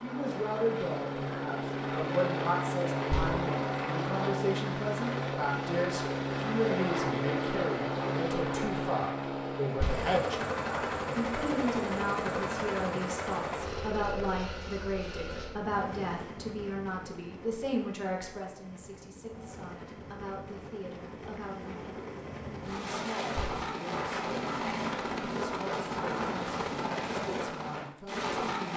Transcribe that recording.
He was rather dull, perhaps, avoiding hot sits behind the conversation pleasant. Fact is, human reason may carry him a little too far over the edge. He put it into the mouth of his hero these thoughts, about life, the gravedigger, about death, to be or not to be, the same which are expressed in his 66th sonnet, about the theatre, about women. In the small hospital of Swords, his hopes were answered. Statesman felt to be